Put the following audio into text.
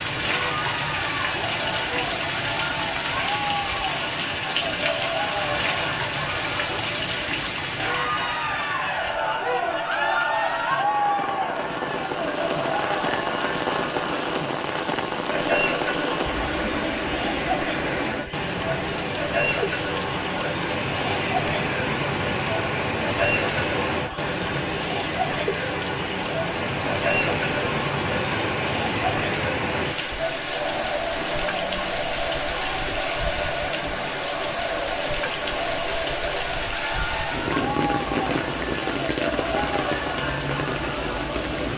(no speech)